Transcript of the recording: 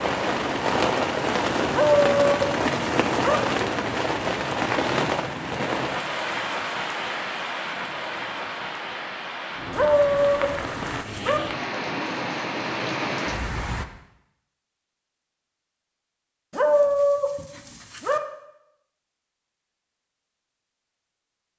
(no speech)